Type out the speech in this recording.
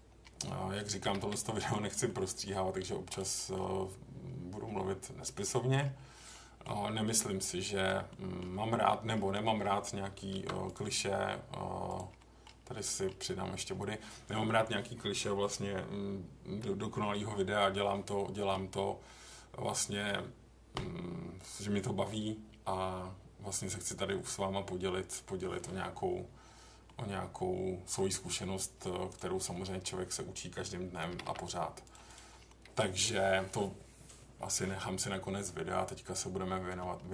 Jak říkám, tohle video nechci prostříhávat, takže občas budu mluvit nespisovně. Nemyslím si, že mám rád nebo nemám rád nějaký klišé, tady si přidám ještě body, nemám rád nějaký klišé vlastně dokonalého videa, dělám to vlastně, že mi to baví a vlastně se chci tady s váma podělit o nějakou svoji zkušenost, kterou samozřejmě člověk se učí každým dnem a pořád. Takže to asi nechám si na konec videa, teďka se budeme věnovat